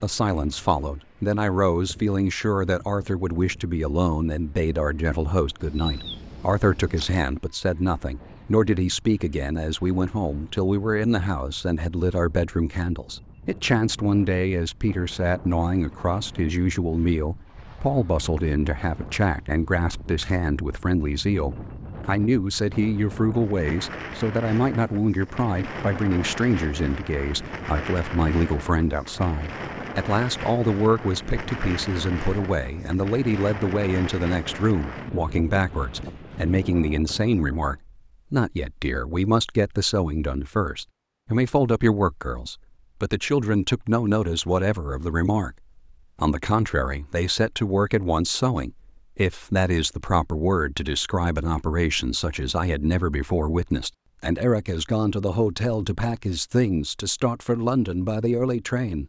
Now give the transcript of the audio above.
A silence followed. Then I rose, feeling sure that Arthur would wish to be alone, and bade our gentle host good night. Arthur took his hand but said nothing, nor did he speak again as we went home till we were in the house and had lit our bedroom candles. It chanced one day, as Peter sat gnawing across his usual meal, Paul bustled in to have a chat and grasped his hand with friendly zeal. "I knew," said he, "your frugal ways, so that I might not wound your pride by bringing strangers in to gaze, I've left my legal friend outside." At last all the work was picked to pieces and put away, and the lady led the way into the next room, walking backwards, and making the insane remark, "Not yet, dear, we must get the sewing done first. You may fold up your work, girls." But the children took no notice whatever of the remark. On the contrary, they set to work at once sewing, if that is the proper word to describe an operation such as I had never before witnessed. "And Eric has gone to the hotel to pack his things to start for London by the early train,"